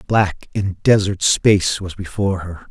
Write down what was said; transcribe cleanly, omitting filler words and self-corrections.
Black and desert space was before her.